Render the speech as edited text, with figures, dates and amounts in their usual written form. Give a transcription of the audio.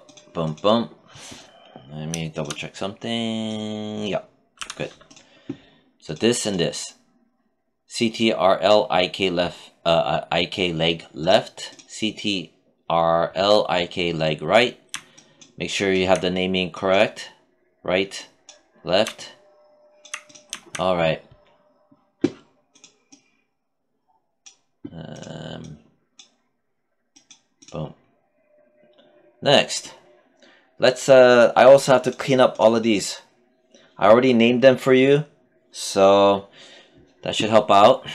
Boom, boom. Let me double check something. Yep, good. So this and this. CTRL IK left, IK leg left, CTRL IK leg right. Make sure you have the naming correct. Right, left. All right. Boom. Next, let's. I also have to clean up all of these. I already named them for you, so that should help out.